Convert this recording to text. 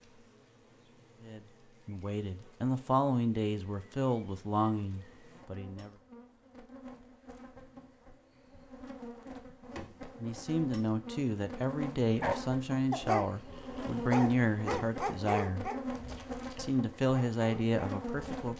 He waited, and the following days were filled with longing, but he seemed to know too that every day of sunshine and shower would bring nearer his heart's desire. It seemed to fill his idea of a perfect